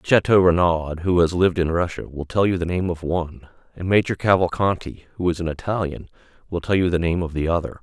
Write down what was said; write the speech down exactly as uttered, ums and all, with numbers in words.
Chateau Renaud, who has lived in Russia, will tell you the name of one, and Major Cavalcanti, who is an Italian, will tell you the name of the other.